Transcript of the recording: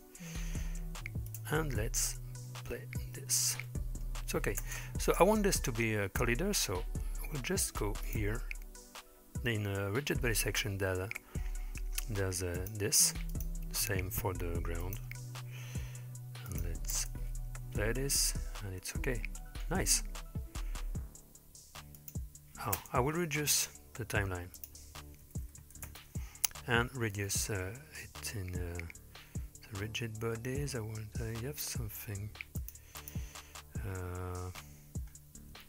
And let's play this. It's okay. So I want this to be a collider, so we'll just go here. In rigid body section there's this, same for the ground. And let's play this, and it's okay. Nice. Oh, I will reduce the timeline and reduce it in the rigid bodies. I have something.